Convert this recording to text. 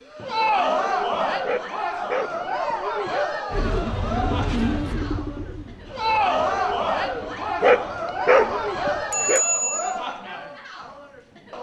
(no speech)